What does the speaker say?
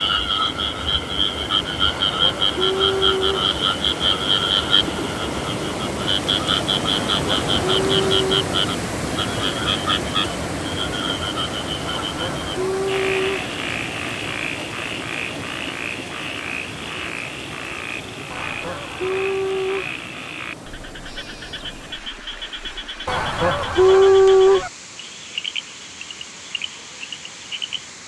(no speech)